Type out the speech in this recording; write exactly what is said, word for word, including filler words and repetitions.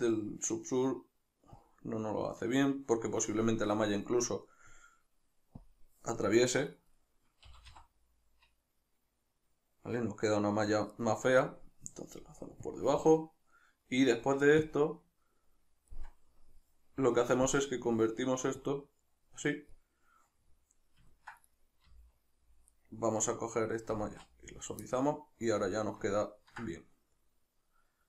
del subsur no nos lo hace bien, porque posiblemente la malla incluso atraviese. ¿Vale? Nos queda una malla más fea, entonces la hacemos por debajo. Y después de esto, lo que hacemos es que convertimos esto así. Vamos a coger esta malla y la suavizamos y ahora ya nos queda bien.